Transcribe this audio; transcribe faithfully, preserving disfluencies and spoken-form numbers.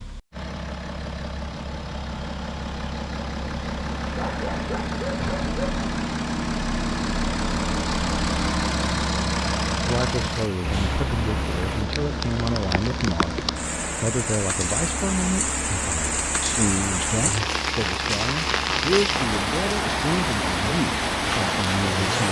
Black was closed and put in disorders until it came on a line with Mark. Whether they're like a vice for a moment? Yes, said the stallion. Here's from the brother, the queen, and the youth.